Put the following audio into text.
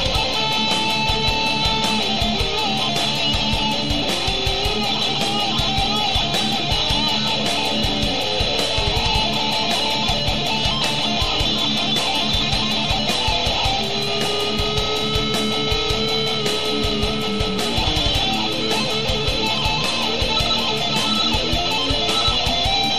(no speech)